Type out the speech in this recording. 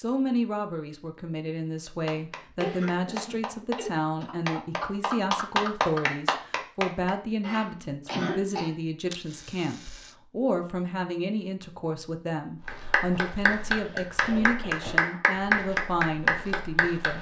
So many robberies were committed in this way that the magistrates of the town and the ecclesiastical authorities forbade the inhabitants from visiting the Egyptians' camp, or from having any intercourse with them, under penalty of excommunication and of a fine of 50 livres.